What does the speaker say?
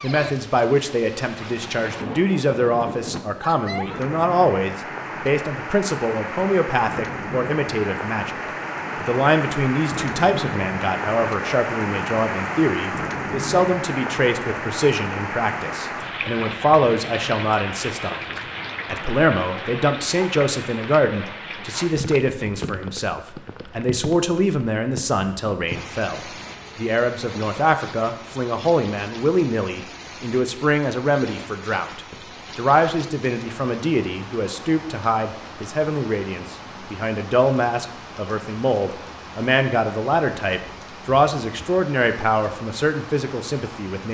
The methods by which they attempt to discharge the duties of their office are commonly, though not always, based on the principle of homeopathic or imitative magic. The line between these two types of man-god, however sharply we may draw it in theory, is seldom to be traced with precision in practice, and in what follows I shall not insist on. At Palermo, they dumped St. Joseph in a garden to see the state of things for himself, and they swore to leave him there in the sun till rain fell. The Arabs of North Africa fling a holy man willy-nilly into a spring as a remedy for drought, derives his divinity from a deity who has stooped to hide his heavenly radiance behind a dull mask of earthy mold. A man-god of the latter type draws his extraordinary power from a certain physical sympathy with nature.